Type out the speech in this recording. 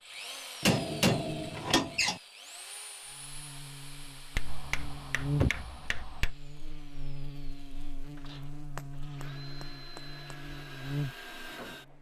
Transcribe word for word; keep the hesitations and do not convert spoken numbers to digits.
(no speech)